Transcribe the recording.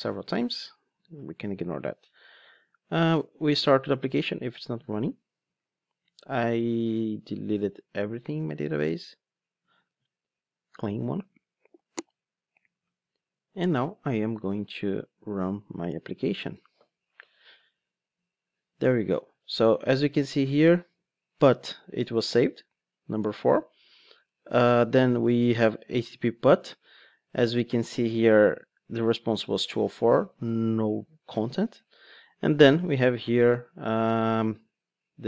several times. We can ignore that. We start the application if it's not running. I deleted everything in my database, clean one. And now I am going to run my application. There we go. So as you can see here, PUT, it was saved, number 4. Then we have HTTP PUT. As we can see here, the response was 204, no content. And then we have here the